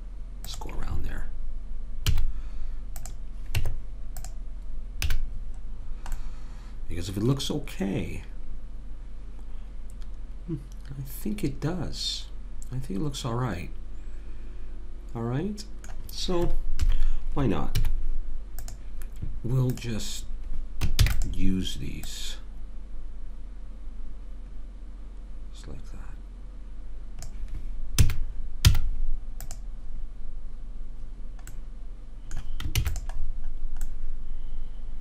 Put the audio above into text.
Let's go around there. Because if it looks okay, I think it does. I think it looks all right. All right, so why not? We'll just use these just like that.